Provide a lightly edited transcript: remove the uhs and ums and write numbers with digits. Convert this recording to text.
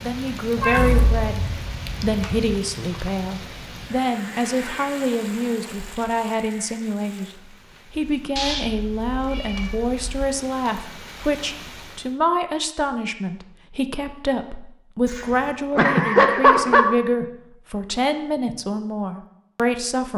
Then he grew very red, then hideously pale. Then, as if highly amused with what I had insinuated, he began a loud and boisterous laugh, which, to my astonishment, he kept up, with gradually increasing vigor, for 10 minutes or more. Great suffering